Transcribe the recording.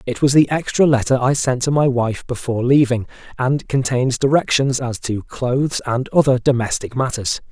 It was the extra letter I sent to my wife before leaving, and contains directions as to clothes and other domestic matters.